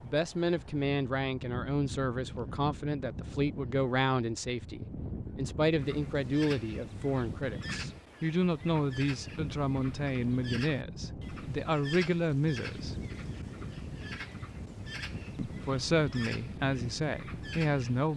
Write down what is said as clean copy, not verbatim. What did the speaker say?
The best men of command rank in our own service were confident that the fleet would go round in safety, in spite of the incredulity of foreign critics. You do not know these ultramontane millionaires. They are regular misers. For certainly, as you say, he has no